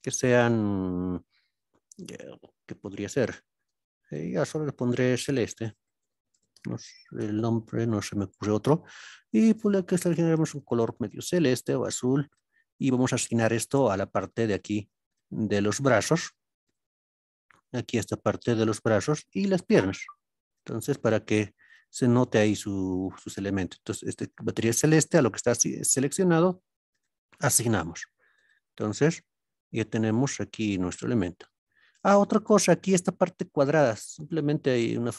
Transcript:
que sean, ¿qué podría ser? Ya solo le pondré celeste. El nombre no se me ocurre otro. Y pues aquí generamos un color medio celeste o azul. Y vamos a asignar esto a la parte de aquí de los brazos. Aquí esta parte de los brazos y las piernas. Entonces, para que se note ahí sus elementos. Entonces, este batería celeste a lo que está seleccionado, asignamos. Entonces, ya tenemos aquí nuestro elemento. Otra cosa, aquí esta parte cuadrada. Simplemente hay una